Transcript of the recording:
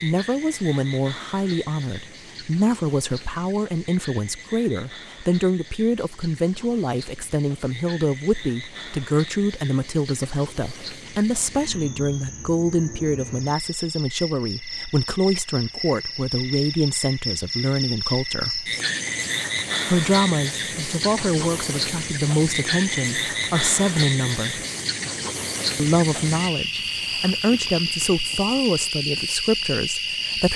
Never was woman more highly honored. Never was her power and influence greater than during the period of conventual life extending from Hilda of Whitby to Gertrude and the Matildas of Helfta, and especially during that golden period of monasticism and chivalry when cloister and court were the radiant centers of learning and culture. Her dramas, which of all her works have attracted the most attention, are 7 in number. The love of knowledge, and urged them to so thorough a study of the scriptures that